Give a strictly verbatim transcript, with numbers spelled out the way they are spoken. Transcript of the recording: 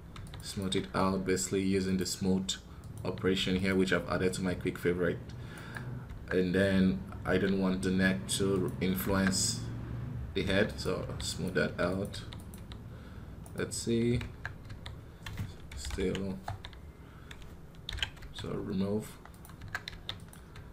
smooth it out, basically using the smooth operation here, which I've added to my quick favorite. And then I don't want the neck to influence the head, so smooth that out. Let's see, still, so remove,